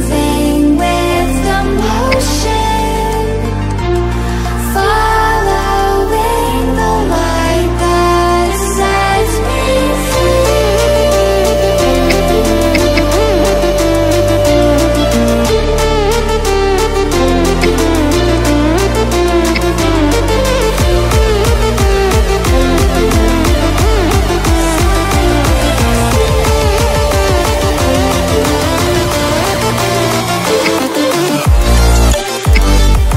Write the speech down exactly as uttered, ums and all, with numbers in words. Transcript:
(no speech)